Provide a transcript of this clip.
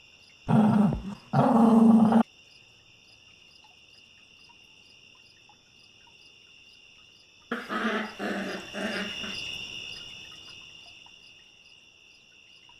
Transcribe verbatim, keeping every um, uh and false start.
(no speech)